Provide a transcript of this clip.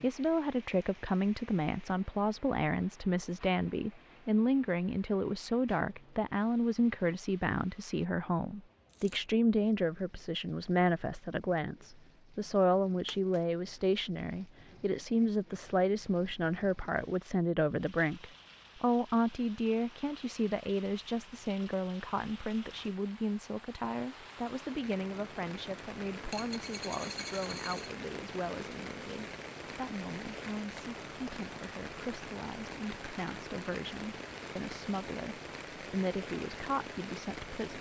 Isabella had a trick of coming to the manse on plausible errands to Mrs. Danby, and lingering until it was so dark that Alan was in courtesy bound to see her home. The extreme danger of her position was manifest at a glance. The soil on which she lay was stationary, yet it seemed as if the slightest motion on her part would send it over the brink. "Oh, Auntie dear, can't you see that Ada is just the same girl in cotton print that she would be in silk attire?" That was the beginning of a friendship that made poor Mrs. Wallace groan outwardly as well as inwardly. At that moment Alan's secret contempt for her crystallized into pronounced aversion. Been a smuggler, and that if he was caught he'd be sent to prison.